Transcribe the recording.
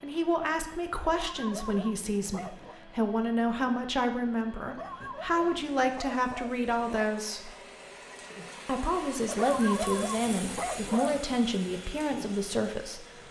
And he will ask me questions when he sees me. He'll want to know how much I remember. How would you like to have to read all those? Hypothesis led me to examine with more attention the appearance of the surface.